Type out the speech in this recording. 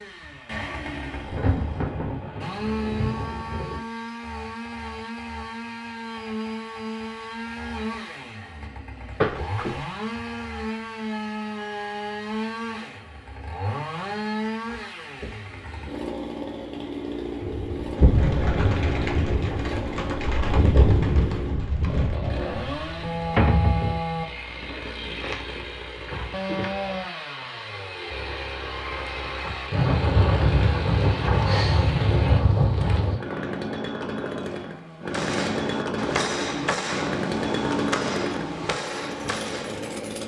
(no speech)